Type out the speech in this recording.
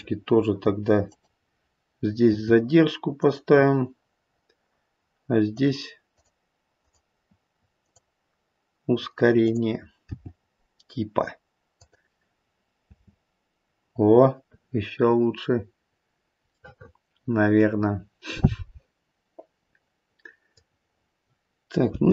тоже тогда здесь задержку поставим, а здесь ускорение типа. О, еще лучше, наверное. Так, ну